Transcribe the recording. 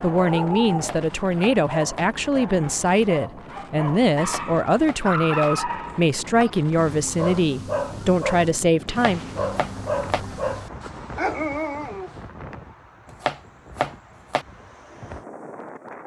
The warning means that a tornado has actually been sighted, and this, or other tornadoes, may strike in your vicinity. Don't try to save time.